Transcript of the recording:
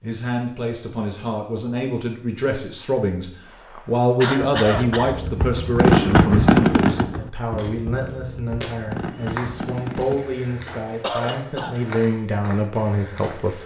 His hand placed upon his heart was unable to redress its throbbings, while with the other he wiped the perspiration from his temples. Power relentless and untiring, as he swung boldly in the sky, triumphantly leering down upon his helpless